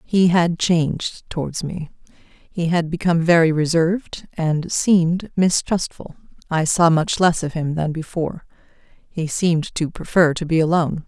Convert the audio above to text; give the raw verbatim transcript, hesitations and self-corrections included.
He had changed towards me. He had become very reserved and seemed mistrustful. I saw much less of him than before. He seemed to prefer to be alone.